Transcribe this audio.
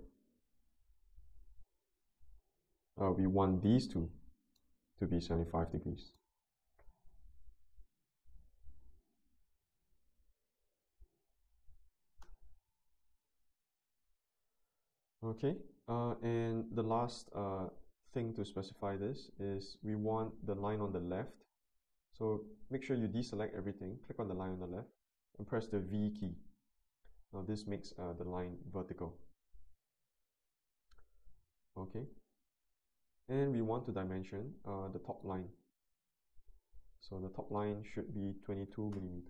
we want these two to be 75 degrees. Okay, and the last thing to specify this is we want the line on the left. So make sure you deselect everything, click on the line on the left, and press the V key. Now this makes the line vertical. Okay, and we want to dimension the top line. So the top line should be 22 mm.